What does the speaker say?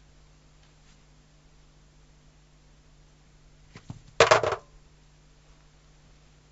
(no speech)